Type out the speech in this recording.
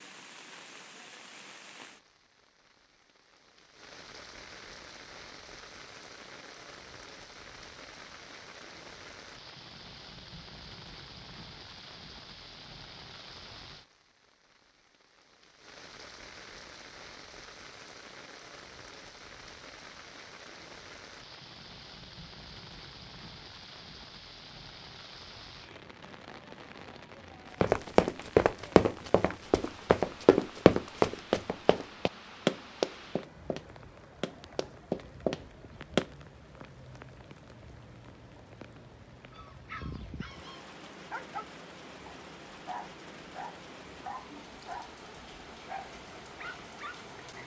(no speech)